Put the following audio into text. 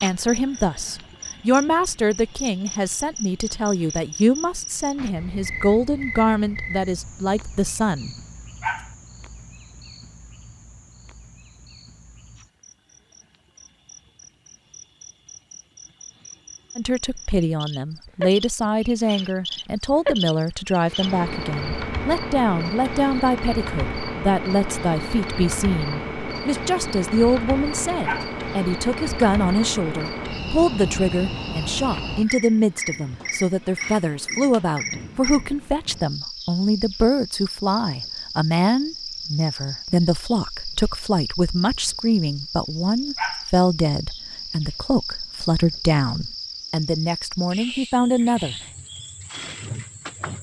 Answer him thus: Your master the king has sent me to tell you that you must send him his golden garment that is like the sun. The hunter took pity on them, laid aside his anger, and told the miller to drive them back again. Let down thy petticoat, that lets thy feet be seen. It is just as the old woman said. And he took his gun on his shoulder, pulled the trigger, and shot into the midst of them, so that their feathers flew about. For who can fetch them? Only the birds who fly. A man? Never. Then the flock took flight with much screaming, but one fell dead, and the cloak fluttered down. And the next morning he found another,